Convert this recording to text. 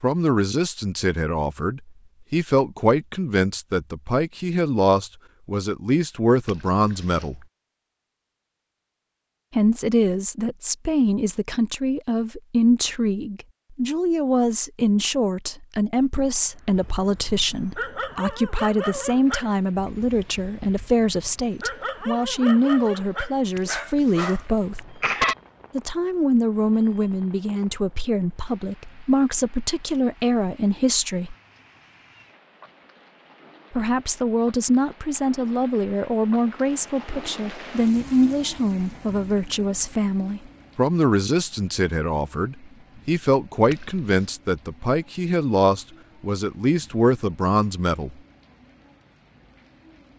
From the resistance it had offered, he felt quite convinced that the pike he had lost was at least worth a bronze medal. Hence it is that Spain is the country of intrigue. Julia was, in short, an empress and a politician, occupied at the same time about literature and affairs of state, while she mingled her pleasures freely with both. The time when the Roman women began to appear in public marks a particular era in history. Perhaps the world does not present a lovelier or more graceful picture than the English home of a virtuous family. From the resistance it had offered, he felt quite convinced that the pike he had lost was at least worth a bronze medal.